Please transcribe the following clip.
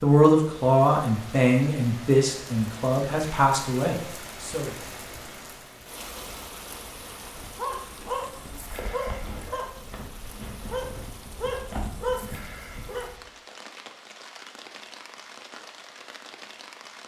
The world of claw and fang and fist and club has passed away. So